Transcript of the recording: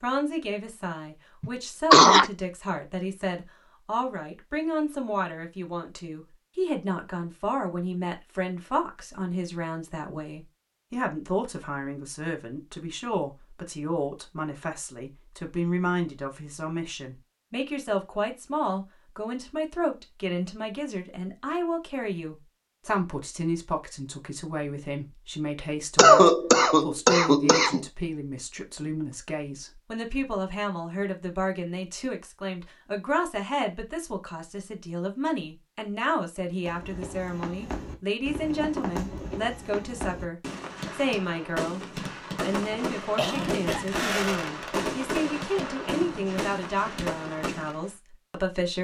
Phronsie gave a sigh, which so went to Dick's heart that he said, "All right, bring on some water if you want to." He had not gone far when he met Friend Fox on his rounds that way. He hadn't thought of hiring a servant, to be sure, but he ought, manifestly, to have been reminded of his omission. "Make yourself quite small, go into my throat, get into my gizzard, and I will carry you." Sam put it in his pocket and took it away with him. She made haste to forestalling the urgent appeal in Miss Tripp's luminous gaze. When the people of Hamel heard of the bargain, they too exclaimed, "A gross a head, but this will cost us a deal of money." "And now," said he after the ceremony, "ladies and gentlemen, let's go to supper. Say, my girl." And then, before she could answer, he went on, "You see, we can't do anything without a doctor on our travels. Up a fisher